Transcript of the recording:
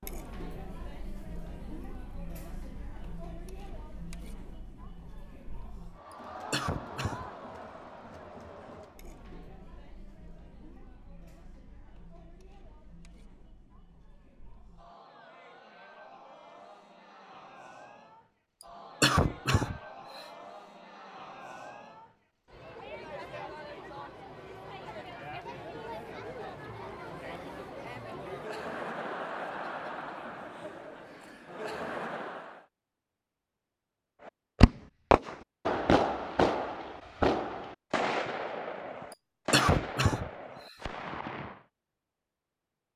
(no speech)